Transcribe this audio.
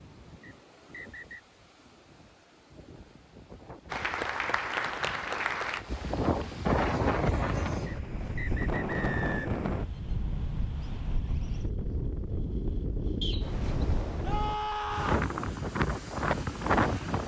(no speech)